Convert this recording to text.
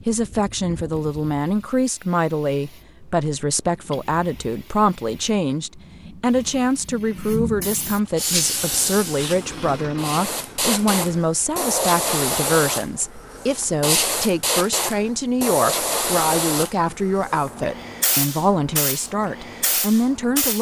His affection for the little man increased mightily, but his respectful attitude promptly changed, and a chance to reprove or discomfit his absurdly rich brother-in-law was one of his most satisfactory diversions. If so, take first train to New York, where I will look after your outfit. Involuntary start, and then turn to